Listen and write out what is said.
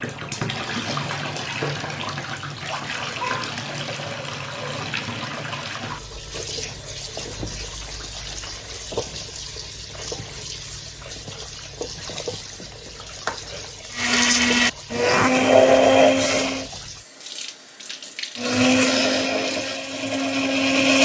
(no speech)